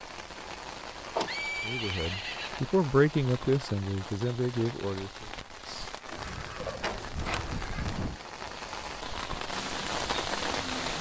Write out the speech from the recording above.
neighborhood before breaking up the assembly. Kazembe gave orders to